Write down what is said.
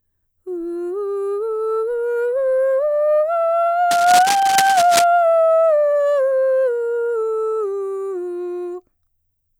(no speech)